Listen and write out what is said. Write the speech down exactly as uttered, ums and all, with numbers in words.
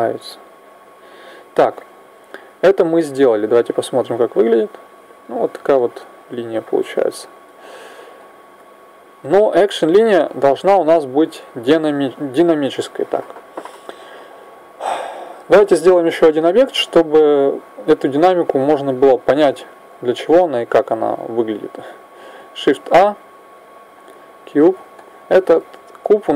Так, это мы сделали. Давайте посмотрим, как выглядит. Ну, вот такая вот линия получается. Но экшен линия должна у нас быть динами динамической. Так. Давайте сделаем еще один объект, чтобы эту динамику можно было понять, для чего она и как она выглядит. Shift-A, Cube. Этот куб